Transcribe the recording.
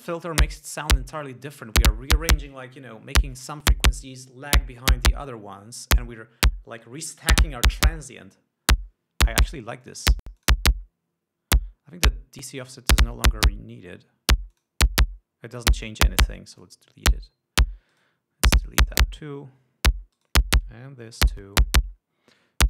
filter makes it sound entirely different. We are rearranging, like, you know, making some frequencies lag behind the other ones, and we're like restacking our transient. I actually like this. I think the DC offset is no longer needed. It doesn't change anything, so let's delete it. Let's delete that too. And this too.